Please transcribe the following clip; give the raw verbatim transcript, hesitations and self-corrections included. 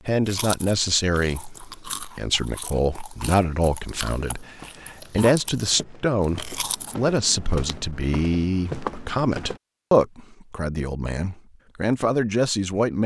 "Hand is not necessary," answered Nicole, not at all confounded. "And as to the stone, let us suppose it to be a comet." "Look," cried the old man, "Grandfather Jesse's white